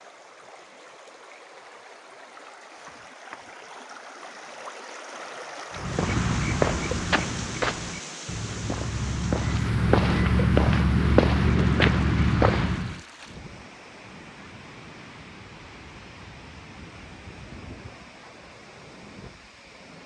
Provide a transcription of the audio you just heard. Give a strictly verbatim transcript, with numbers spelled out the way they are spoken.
(no speech)